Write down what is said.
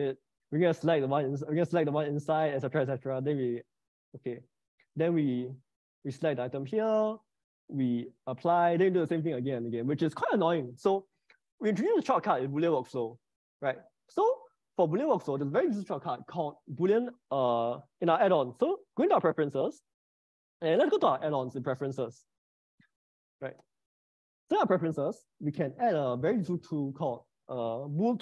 it. We're gonna select the one inside, etc., etc. Then we select the item here. We apply. Then we do the same thing again and again, which is quite annoying. So we introduced a shortcut in Boolean workflow, right? So for Boolean workflow, there's a very easy shortcut called Boolean in our add-on. So go into our preferences, and let's go to our add-ons in preferences, right? So in our preferences, we can add a very useful tool called bool